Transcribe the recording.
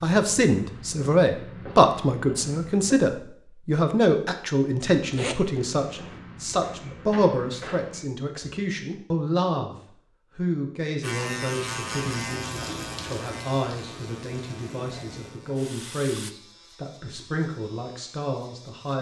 I have sinned, c'est vrai, but, my good sir, consider, you have no actual intention of putting such barbarous threats into execution. O love, who, gazing on those forbidden uses, shall have eyes for the dainty devices of the golden phrase that besprinkled like stars the high